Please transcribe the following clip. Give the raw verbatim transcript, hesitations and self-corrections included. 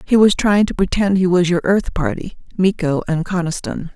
He was trying to pretend he was your Earth party, Miko and Coniston.